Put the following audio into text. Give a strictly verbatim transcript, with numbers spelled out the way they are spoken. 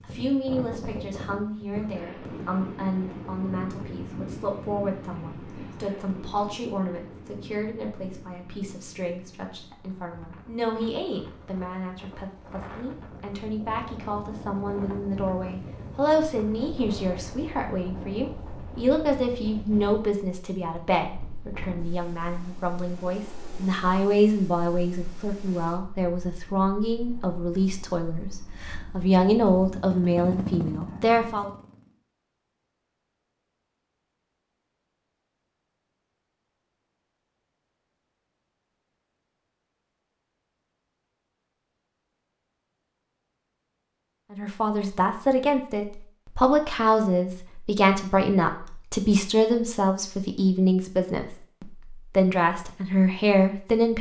A few meaningless pictures hung here and there, um, and on the mantelpiece would slip forward somewhat, stood some paltry ornament, secured in their place by a piece of string stretched in front of him. "No, he ain't," the man answered pleasantly, and turning back he called to someone within the doorway. "Hello, Sydney, here's your sweetheart waiting for you." "You look as if you've no business to be out of bed," returned the young man in a grumbling voice. In the highways and byways of Clerkenwell there was a thronging of released toilers, of young and old, of male and female. There followed and her father's that set against it. Public houses began to brighten up, to bestir themselves for the evening's business. Then dressed, and her hair thin and